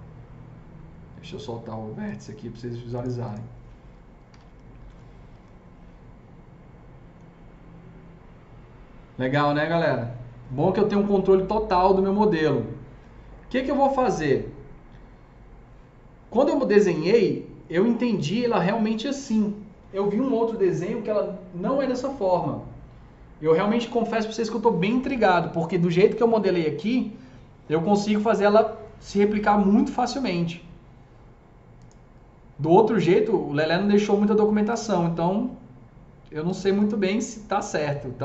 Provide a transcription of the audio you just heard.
Deixa eu soltar o vértice aqui para vocês visualizarem. Legal, né, galera? Bom que eu tenho um controle total do meu modelo. O que eu vou fazer? Quando eu desenhei, eu entendi ela realmente assim. Eu vi um outro desenho que ela não é dessa forma. Eu realmente confesso para vocês que eu estou bem intrigado, porque do jeito que eu modelei aqui, eu consigo fazer ela se replicar muito facilmente. Do outro jeito, o Lelé não deixou muita documentação, então eu não sei muito bem se está certo.